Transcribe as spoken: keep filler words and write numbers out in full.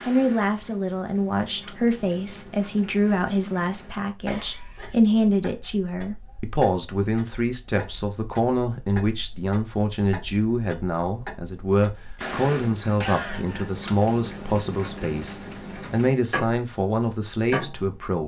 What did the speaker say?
Henry laughed a little and watched her face as he drew out his last package and handed it to her. He paused within three steps of the corner in which the unfortunate Jew had now, as it were, coiled himself up into the smallest possible space, and made a sign for one of the slaves to approach.